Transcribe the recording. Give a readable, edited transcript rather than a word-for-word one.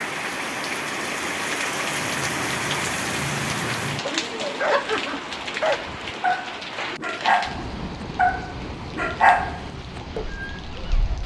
(no speech)